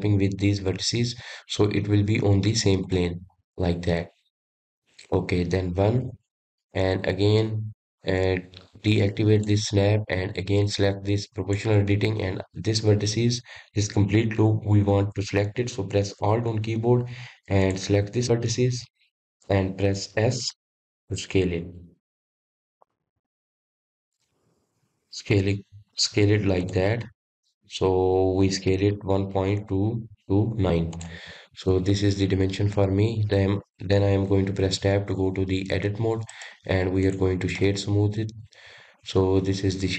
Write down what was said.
with these vertices, so it will be on the same plane like that. Okay, then 1, and again deactivate this snap, and again select this proportional editing, and this vertices, this complete loop, we want to select it. So press Alt on keyboard and select this vertices and press S to scale it. Scale it like that. So we scale it 1.229. So this is the dimension for me. Then I am going to press tab to go to the edit mode, and we are going to shade smooth it. So this is the